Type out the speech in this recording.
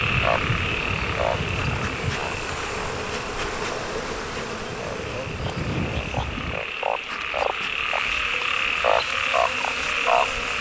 (no speech)